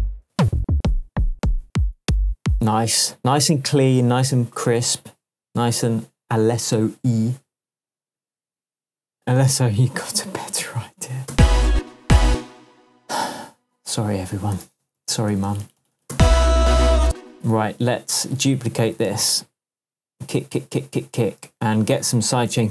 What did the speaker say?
Nice and clean, nice and crisp, nice and Alesso-y. Alesso, you got a better idea. Sorry everyone, sorry mum. Right, let's duplicate this. Kick, and get some sidechain